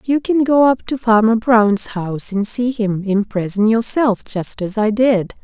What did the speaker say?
You can go up to Farmer Brown's house and see him in prison yourself, just as I did.